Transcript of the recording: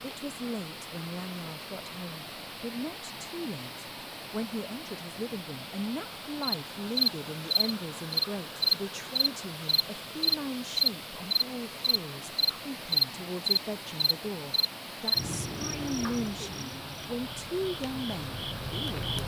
It was late when Lanyard got home, but not too late. When he entered his living room, enough life lingered in the embers in the grate to betray to him a feline shape on all fours, creeping towards his bedchamber door. That spring moonshine, when two young men,